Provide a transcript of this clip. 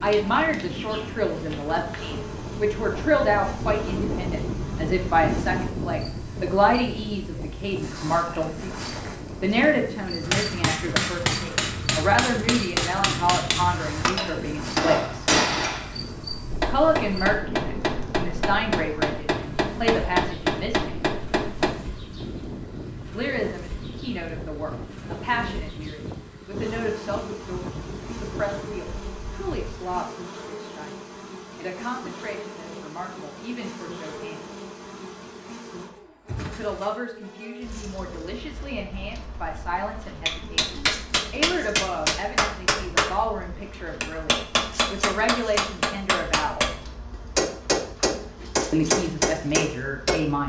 I admired the short trills in the left piece, which were trilled out quite independent, as if by a second flick. The gliding ease of the cadence marked Don Ciccio. The narrative tone is missing after the first take, a rather moody and melancholic pondering usurping its place. Kullak and Mertke, in the Steingraber edition, play the passage in this case. Lyrism is the keynote of the work, a passionate lyrism, with a note of self-absorption, suppressed feeling, truly a Slav Scheinfeld, and a concentration that is remarkable even for Chopin. Could a lover's confusion be more deliciously enhanced by silence and hesitation? Ehlert above evidently sees a ballroom picture of brilliance, with the regulation tender avowal in the keys of F major, A minor.